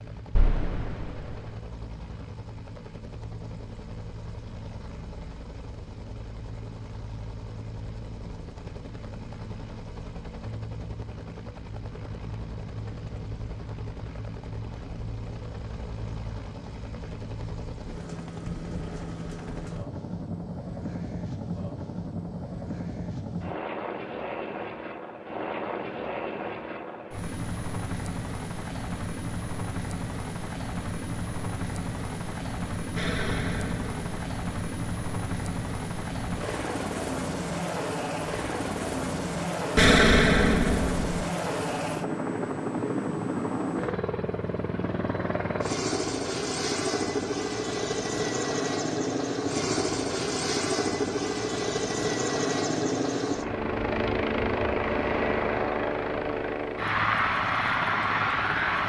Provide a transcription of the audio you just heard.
(no speech)